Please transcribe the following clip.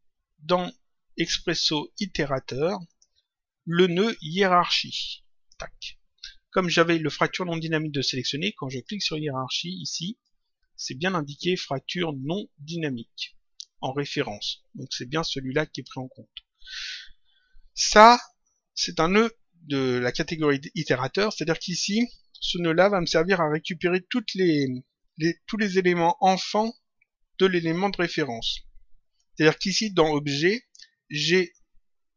dans Expresso itérateur le nœud hiérarchie. Tac. Comme j'avais le fracture non dynamique de sélectionner, quand je clique sur hiérarchie ici, c'est bien indiqué fracture non dynamique en référence. Donc c'est bien celui-là qui est pris en compte. Ça, c'est un nœud de la catégorie itérateur, c'est-à-dire qu'ici, ce nœud-là va me servir à récupérer tous les éléments enfants de l'élément de référence. C'est-à-dire qu'ici, dans objet, j'ai